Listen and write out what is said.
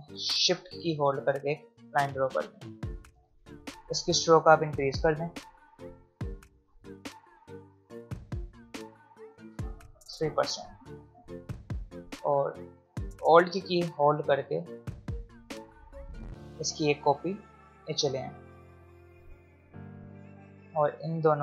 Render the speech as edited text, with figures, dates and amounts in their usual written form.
Shift की hold करके line draw कर दें। इसकी स्ट्रोक आप इंक्रीज कर दें 3% और ऑल्ट की होल्ड करके इसकी एक कॉपी नीचे ले आएं और इन दोनों